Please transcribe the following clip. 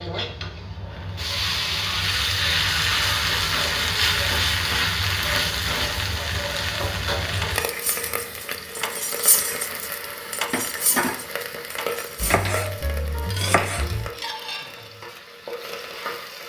(no speech)